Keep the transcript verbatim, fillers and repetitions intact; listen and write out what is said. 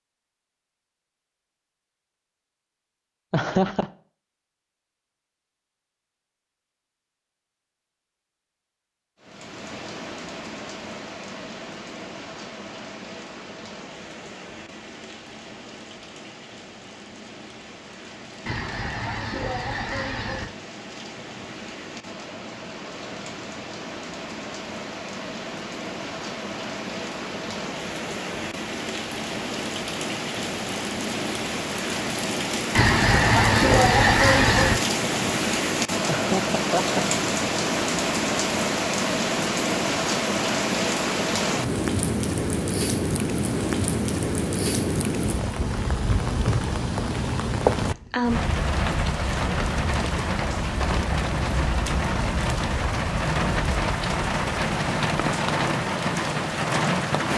Um,